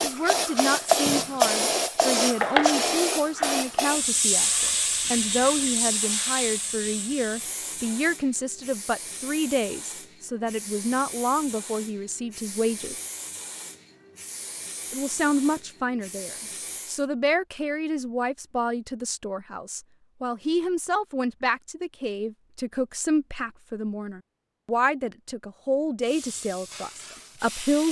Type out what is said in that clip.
His work did not seem hard, for he had only 2 horses and a cow to see after, and though he had been hired for a year, the year consisted of but 3 days, so that it was not long before he received his wages. It will sound much finer there. So the bear carried his wife's body to the storehouse, while he himself went back to the cave to cook some pap for the mourner. Wide that it took a whole day to sail across them, up hills